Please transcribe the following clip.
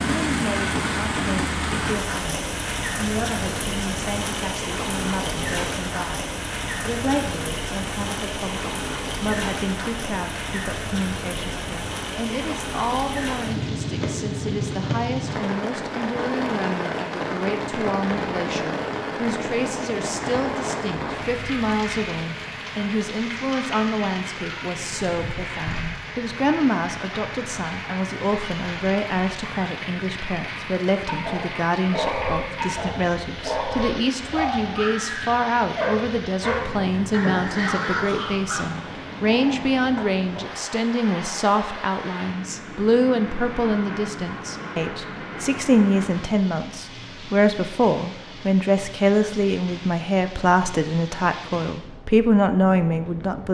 On the other had given the same capacity to her mother in birth and die. But of late years, on account of her poverty, mother had been too proud to keep up communications with her. And it is all the more interesting since it is the highest and most enduring remnant of the great Tuolumne Glacier, whose traces are still distinct 50 miles away, and whose influence on the landscape was so profound. He was Grandmama's adopted son and was the orphan of very aristocratic English parents who had left him to the guardianship of distant relatives. To the eastward you gaze far out over the desert plains and mountains of the Great Basin, range beyond range extending with soft outlines, blue and purple in the distance. Age, 16 years and 10 months, whereas before, when dressed carelessly and with my hair plastered in a tight coil, people not knowing me would not believe